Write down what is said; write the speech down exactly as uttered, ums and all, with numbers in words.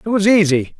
It was easy.